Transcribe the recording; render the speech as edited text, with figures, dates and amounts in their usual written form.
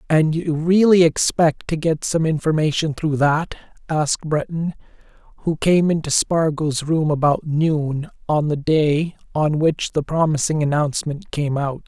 and you really expect to get some information through that? Asked Breton, who came into Spargo's room about noon on the day on which the promising announcement came out.